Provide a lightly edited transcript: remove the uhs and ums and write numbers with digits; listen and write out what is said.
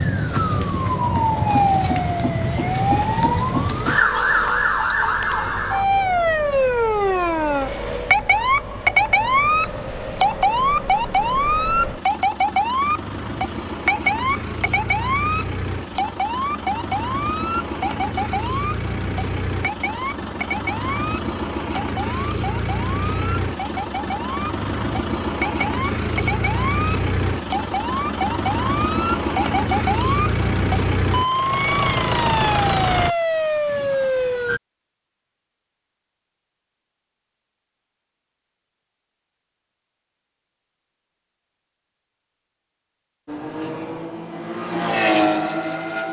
(no speech)